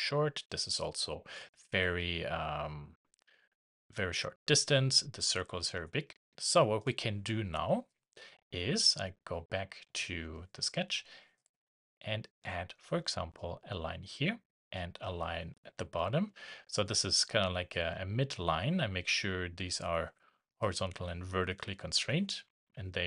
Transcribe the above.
short. This is also very, very short distance. The circle is very big. So what we can do now is I go back to the sketch and add, for example, a line here and a line at the bottom. So this is kind of like a midline. I make sure these are horizontal and vertically constrained, and they